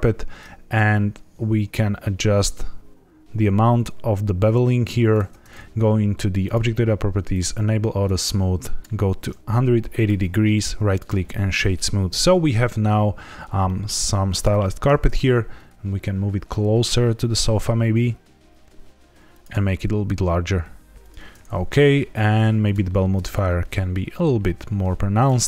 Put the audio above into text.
cockpit, and we can adjust the amount of the beveling here. Go into the object data properties, enable auto smooth, go to 180 degrees, right click and shade smooth. So we have now some stylized carpet here, and we can move it closer to the sofa maybe and make it a little bit larger. Okay, and maybe the bell modifier can be a little bit more pronounced.